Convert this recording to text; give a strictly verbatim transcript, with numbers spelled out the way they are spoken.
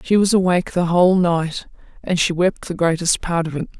She was awake the whole night, and she wept the greatest part of it.